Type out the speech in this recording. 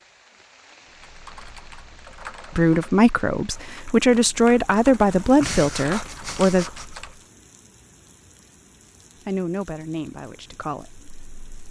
brood of microbes, which are destroyed either by the blood filter or the... I know no better name by which to call it.